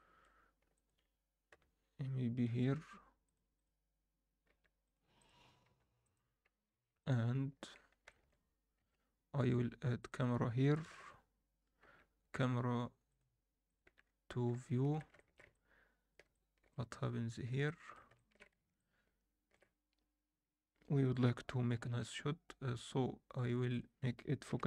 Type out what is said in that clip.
maybe here, and I will add camera here, camera to view. What happens here? We would like to make a nice shot, so I will make it focus